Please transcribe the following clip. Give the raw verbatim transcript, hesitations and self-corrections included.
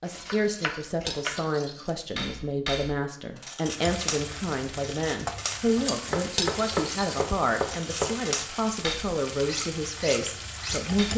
A scarcely perceptible sign of question was made by the master, and answered in kind by the man. Her look went to what he had of a heart, and the slightest possible colour rose to his face, but moved